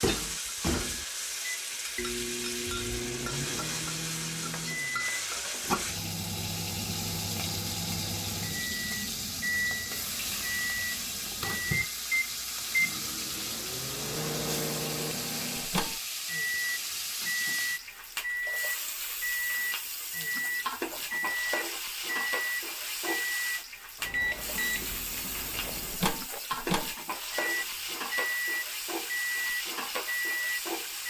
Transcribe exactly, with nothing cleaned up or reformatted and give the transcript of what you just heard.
(no speech)